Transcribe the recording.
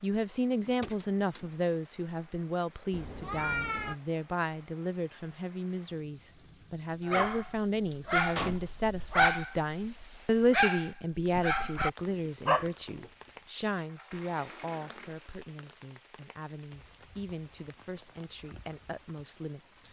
You have seen examples enough of those who have been well pleased to die, as thereby delivered from heavy miseries. But have you ever found any who have been dissatisfied with dying? Felicity and beatitude that glitters in virtue shines throughout all her appurtenances and avenues, even to the first entry and utmost limits.